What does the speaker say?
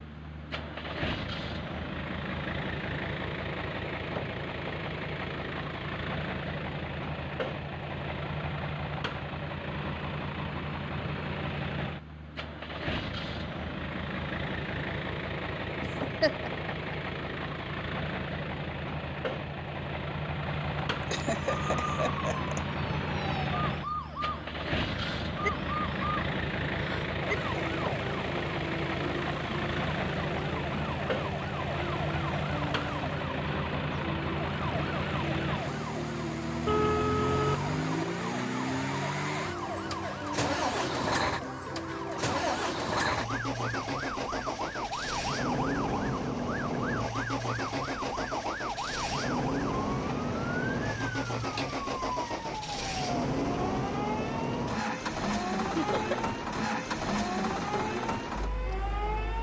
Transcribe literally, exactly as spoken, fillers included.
(no speech)